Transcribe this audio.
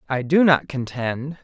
I do not contend